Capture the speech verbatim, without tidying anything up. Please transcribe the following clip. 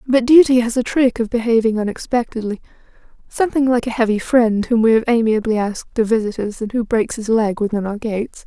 But duty has a trick of behaving unexpectedly, something like a heavy friend whom we have amiably asked to visit us and who breaks his leg within our gates.